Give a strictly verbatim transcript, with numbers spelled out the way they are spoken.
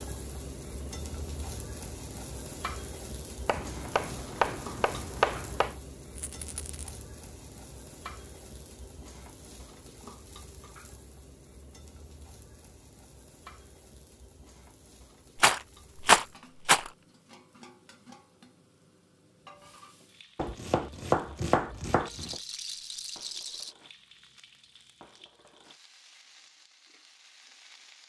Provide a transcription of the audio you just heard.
(no speech)